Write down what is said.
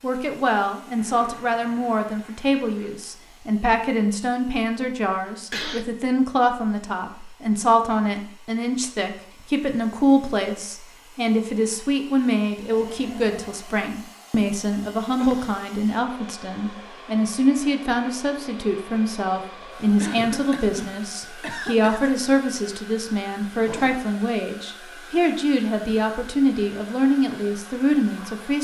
Work it well and salt it rather more than for table use, and pack it in stone pans or jars with a thin cloth on the top and salt on it an inch thick. Keep it in a cool place, and if it is sweet when made, it will keep good till spring. Mason of a humble kind in Alfredston, and as soon as he had found a substitute for himself in his aunt's little business, he offered his services to this man for a trifling wage. Here Jude had the opportunity of learning at least the rudiments of free